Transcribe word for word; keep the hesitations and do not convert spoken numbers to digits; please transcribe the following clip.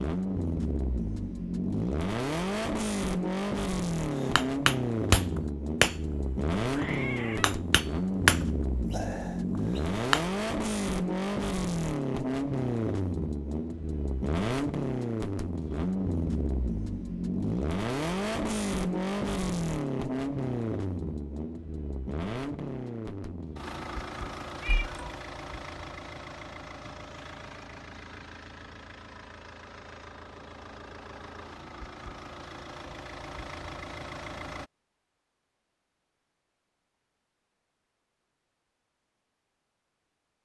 (no speech)